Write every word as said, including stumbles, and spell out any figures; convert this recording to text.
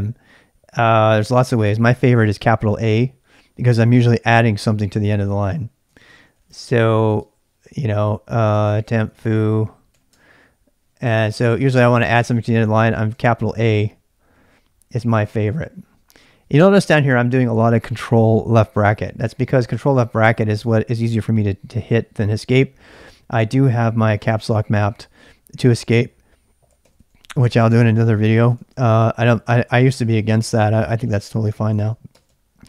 Uh, there's lots of ways. My favorite is capital A, because I'm usually adding something to the end of the line. So, you know, uh, temp foo. And so usually I want to add something to the end of the line. I'm capital A is my favorite. You notice down here I'm doing a lot of control left bracket. That's because control left bracket is what is easier for me to, to hit than escape. I do have my caps lock mapped to escape, which I'll do in another video. Uh, I don't. I, I used to be against that. I, I think that's totally fine now.